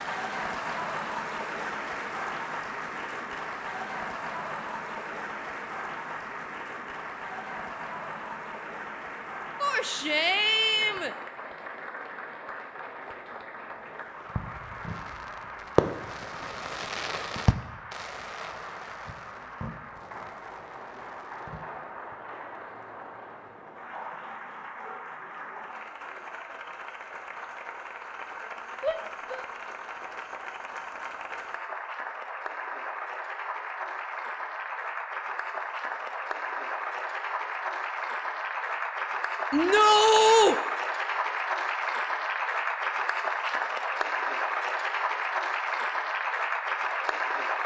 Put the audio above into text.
For shame! No!